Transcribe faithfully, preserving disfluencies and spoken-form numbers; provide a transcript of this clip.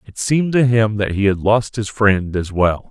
It seemed to him that he had lost his friend as well.